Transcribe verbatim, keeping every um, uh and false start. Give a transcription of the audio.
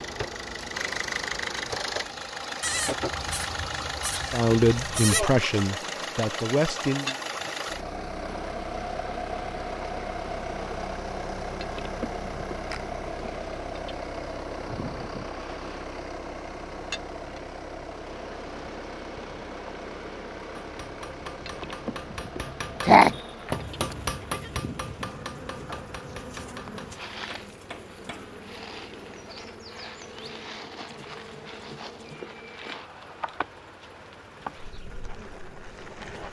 Founded impression that the West Indies